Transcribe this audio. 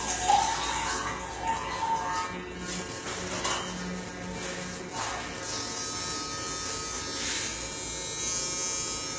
(no speech)